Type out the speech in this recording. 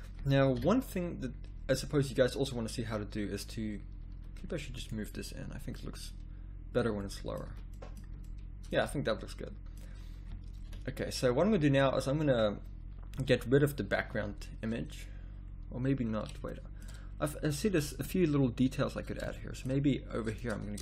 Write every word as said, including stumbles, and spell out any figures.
Now, one thing that I suppose you guys also want to see how to do is to, maybe I should just move this in. I think it looks better when it's lower. Yeah, I think that looks good. Okay, so what I'm going to do now is I'm going to get rid of the background image, or maybe not. Wait, I've, I see there's a few little details I could add here. So maybe over here I'm going to